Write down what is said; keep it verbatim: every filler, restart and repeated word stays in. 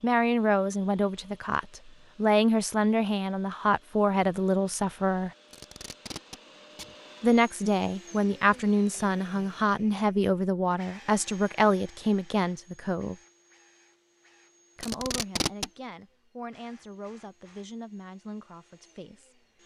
Marion rose and went over to the cot, laying her slender hand on the hot forehead of the little sufferer. The next day, when the afternoon sun hung hot and heavy over the water, Esterbrook Elliott came again to the cove. Come over him, and again, for an answer rose up the vision of Magdalen Crawford's face,